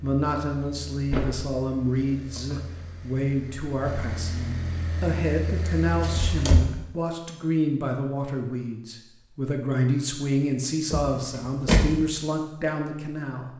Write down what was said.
Monotonously the solemn reeds waved to our passing. Ahead the canal shimmered, blotched green by the water weeds. With a grinding swing and seesaw of sound the steamer slunk down the canal.